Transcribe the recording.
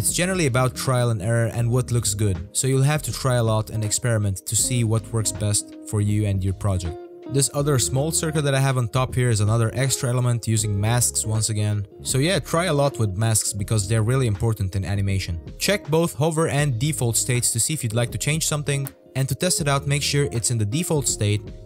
It's generally about trial and error and what looks good, so you'll have to try a lot and experiment to see what works best for you and your project. This other small circle that I have on top here is another extra element using masks once again. So yeah, try a lot with masks because they're really important in animation. Check both hover and default states to see if you'd like to change something. And to test it out, make sure it's in the default state